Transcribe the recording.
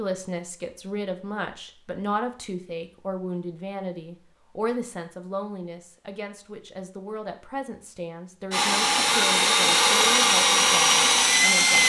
Fearlessness gets rid of much, but not of toothache or wounded vanity, or the sense of loneliness, against which, as the world at present stands, there is no security but a clearly healthy God and a God.